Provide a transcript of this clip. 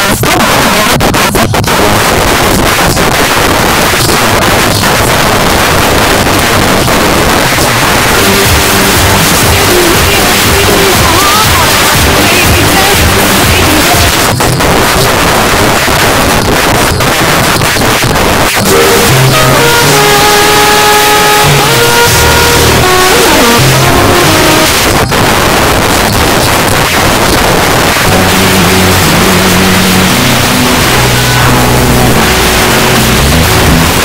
(no speech)